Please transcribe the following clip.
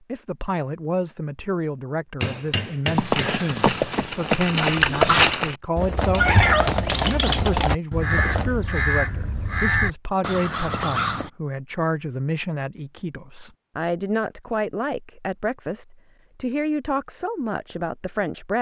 If the pilot was the material director of this immense machine, or can we not actually call it so? Another personage was its spiritual director. This was Padre Pascal, who had charge of the mission at Iquitos. I did not quite like, at breakfast, to hear you talk so much about the French bread.